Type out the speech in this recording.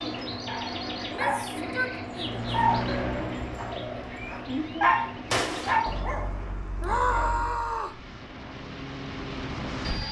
(no speech)